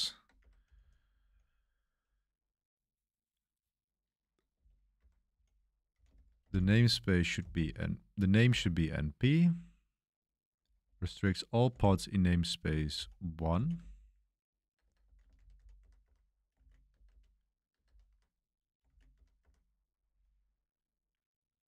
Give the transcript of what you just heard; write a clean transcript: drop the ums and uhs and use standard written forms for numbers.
The namespace should be the name should be np. Restricts all pods in namespace 1.